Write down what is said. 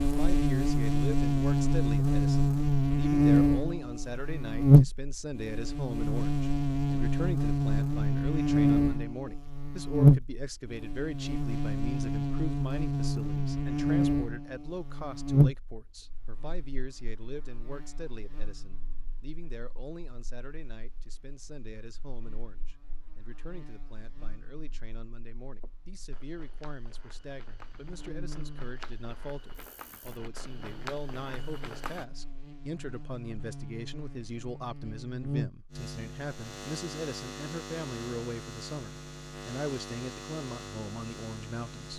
5 years he had lived and worked steadily in Edison, leaving there only on Saturday night to spend Sunday at his home in Orange, and returning to the plant by an early train on Monday morning. This ore could be excavated very cheaply by means of improved mining facilities and transported at low cost to lake ports. For 5 years he had lived and worked steadily at Edison, leaving there only on Saturday night to spend Sunday at his home in Orange, and returning to the plant by an early train on Monday morning. These severe requirements were staggering, but Mr. Edison's courage did not falter. Although it seemed a well-nigh hopeless task, he entered upon the investigation with his usual optimism and vim. Since it happened, Mrs. Edison and her family were away for the summer, and I was staying at the Clermont home on the Orange Mountains.